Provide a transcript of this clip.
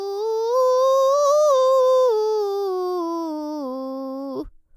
(no speech)